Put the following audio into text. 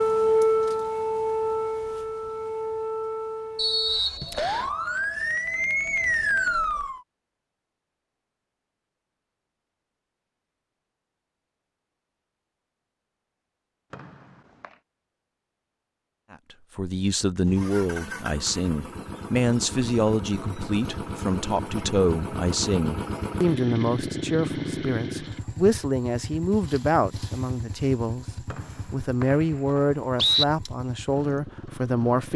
For the use of the new world, I sing. Man's physiology complete, from top to toe, I sing. Seemed in the most cheerful spirits, whistling as he moved about among the tables, with a merry word or a slap on the shoulder for the more